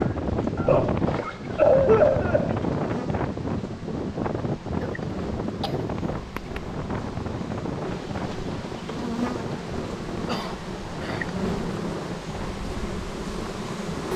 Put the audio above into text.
(no speech)